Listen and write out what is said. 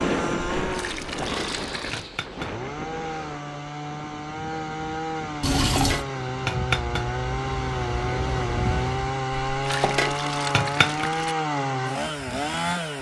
(no speech)